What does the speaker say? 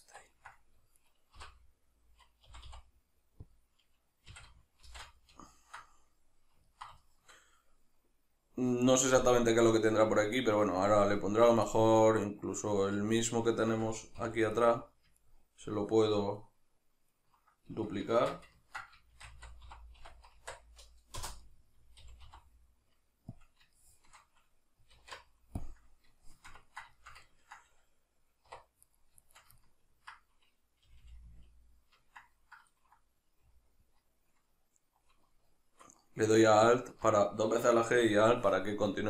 No sé exactamente qué es lo que tendrá por aquí, pero bueno, ahora le pondré a lo mejor incluso el mismo que tenemos aquí atrás. Se lo puedo duplicar. Le doy a Alt para 2 veces a la G y Alt para que continúe